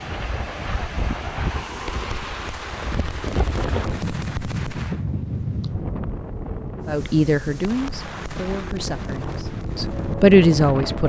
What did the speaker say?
about either her doings or her sufferings, but it is always put